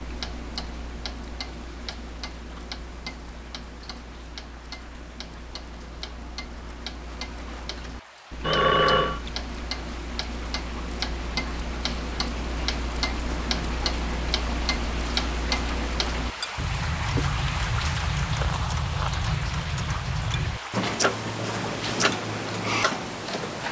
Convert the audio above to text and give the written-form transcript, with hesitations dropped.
(no speech)